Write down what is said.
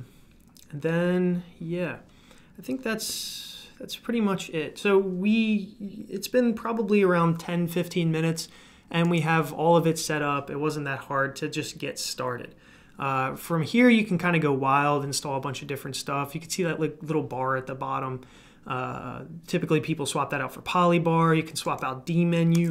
And then, yeah, I think that's pretty much it. So it's been probably around 10-15 minutes, and we have all of it set up. It wasn't that hard to just get started. From here, you can kind of go wild, install a bunch of different stuff. You can see that little bar at the bottom. Typically, people swap that out for Polybar. You can swap out dmenu.